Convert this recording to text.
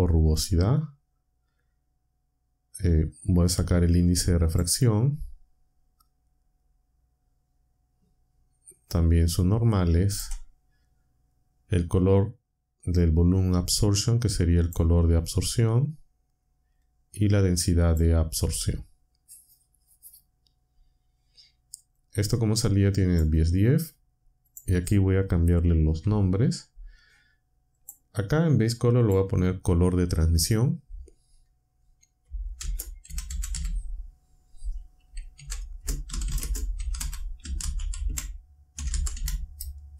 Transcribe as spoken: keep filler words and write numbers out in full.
por rugosidad. Eh, voy a sacar el índice de refracción. También sus normales. El color del volumen absorption, que sería el color de absorción. Y la densidad de absorción. Esto como salida tiene el B S D F. Y aquí voy a cambiarle los nombres. Acá en Base Color lo voy a poner color de transmisión.